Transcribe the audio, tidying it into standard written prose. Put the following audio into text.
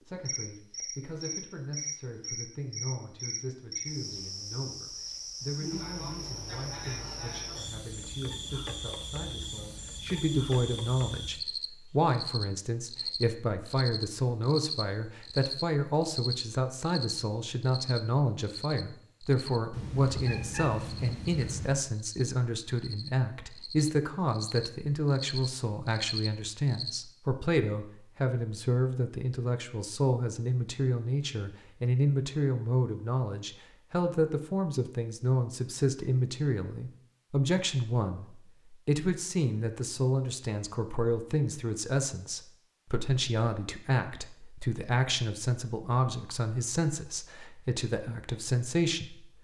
Secondly, because if it were necessary for the thing known to exist materially in the knower, there would be no reason why things which have a material existence outside the soul should be devoid of knowledge. Why, for instance, if by fire the soul knows fire, that fire also which is outside the soul should not have knowledge of fire? Therefore, what in itself and in its essence is understood in act is the cause that the intellectual soul actually understands. For Plato, having observed that the intellectual soul has an immaterial nature and an immaterial mode of knowledge, held that the forms of things known subsist immaterially. Objection 1. It would seem that the soul understands corporeal things through its essence, potentiality to act, through the action of sensible objects on his senses, and to the act of sensation.